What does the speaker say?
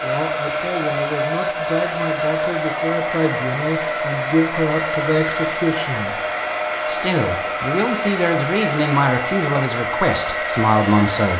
Well, I tell you, I will not drag my daughter before a tribunal and give her up to the executioner. Still, you will see there is reason in my refusal of his request, smiled Monceux.